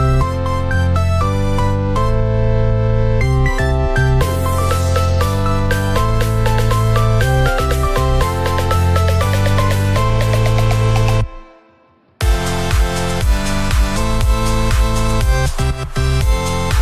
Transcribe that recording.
(no speech)